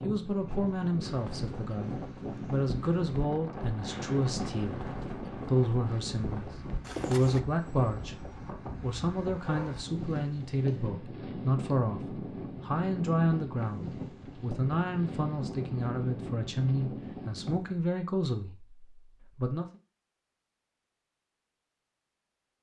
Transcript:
He was but a poor man himself, said the god, but as good as gold and as true as steel. Those were her symbols. There was a black barge, or some other kind of superannuated boat, not far off, high and dry on the ground, with an iron funnel sticking out of it for a chimney, and smoking very cosily. But nothing